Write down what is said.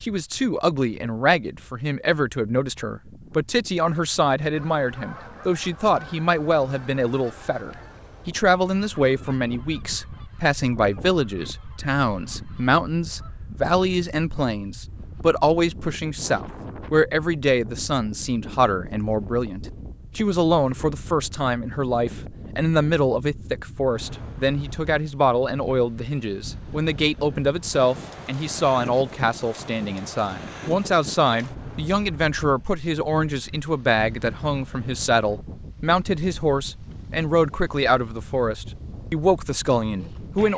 She was too ugly and ragged for him ever to have noticed her, but Titty on her side had admired him, though she thought he might well have been a little fatter. He travelled in this way for many weeks, passing by villages, towns, mountains, valleys, and plains, but always pushing south, where every day the sun seemed hotter and more brilliant. She was alone for the first time in her life, and in the middle of a thick forest. Then he took out his bottle and oiled the hinges, when the gate opened of itself, and he saw an old castle standing inside. Once outside, the young adventurer put his oranges into a bag that hung from his saddle, mounted his horse, and rode quickly out of the forest. He woke the scullion, who in